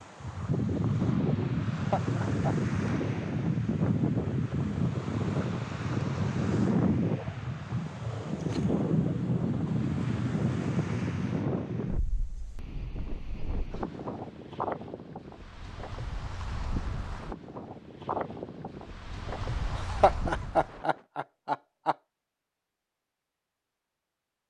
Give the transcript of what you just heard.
(no speech)